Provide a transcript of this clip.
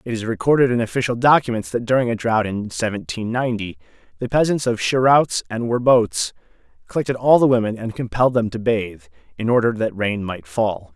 It is recorded in official documents that during a drought in 1790, the peasants of Scheroutz and Werboutz collected all the women and compelled them to bathe, in order that rain might fall.